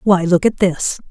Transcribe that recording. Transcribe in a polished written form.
Why, look at this.